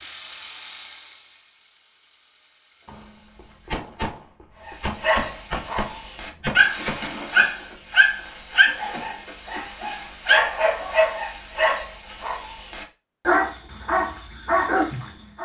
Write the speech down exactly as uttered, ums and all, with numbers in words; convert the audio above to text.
(no speech)